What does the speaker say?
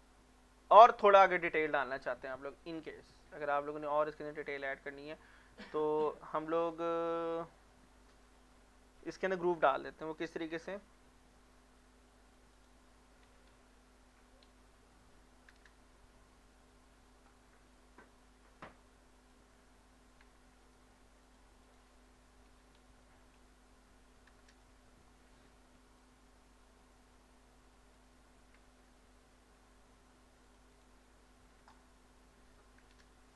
और थोड़ा आगे डिटेल डालना चाहते हैं आप लोग, इन केस अगर आप लोगों ने और इसके अंदर डिटेल ऐड करनी है तो हम लोग इसके अंदर ग्रुप डाल देते हैं। वो किस तरीके से,